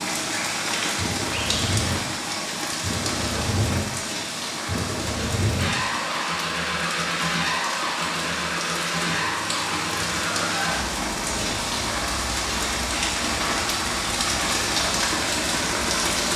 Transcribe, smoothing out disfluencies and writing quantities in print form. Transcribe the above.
(no speech)